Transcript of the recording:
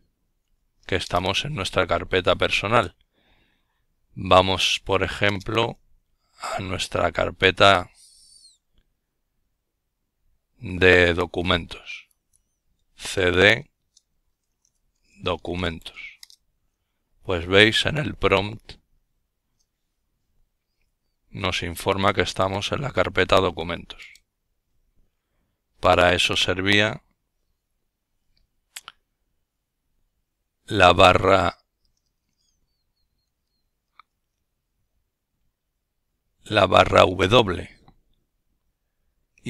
que estamos en nuestra carpeta personal. Vamos, por ejemplo, a nuestra carpeta de documentos. CD documentos. Pues veis, en el prompt nos informa que estamos en la carpeta documentos. Para eso servía la barra W.